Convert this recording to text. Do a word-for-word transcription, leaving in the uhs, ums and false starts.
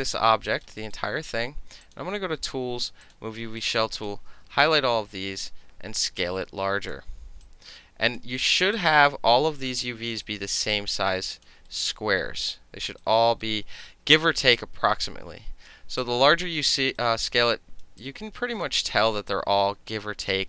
this object, the entire thing. I'm going to go to Tools, move U V Shell Tool, highlight all of these, and scale it larger. And you should have all of these U Vs be the same size squares. They should all be give or take approximately. So the larger you see, uh, scale it, you can pretty much tell that they're all give or take